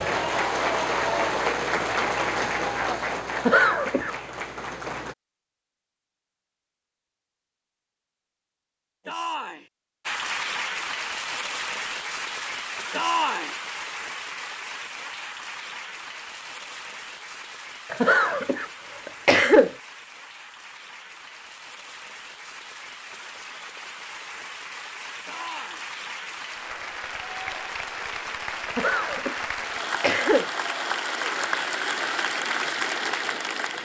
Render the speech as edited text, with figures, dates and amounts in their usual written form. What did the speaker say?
Die! Die!